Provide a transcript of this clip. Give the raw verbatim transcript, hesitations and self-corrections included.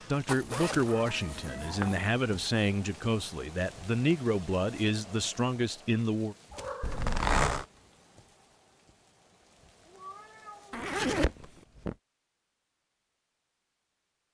Doctor Booker Washington is in the habit of saying jocosely that the Negro blood is the strongest in the world.